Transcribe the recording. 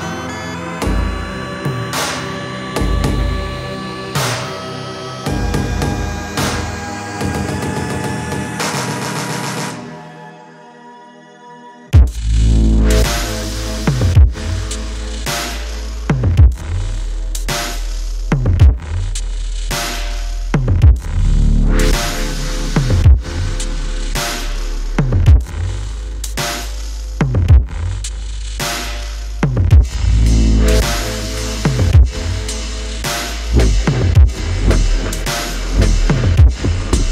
(no speech)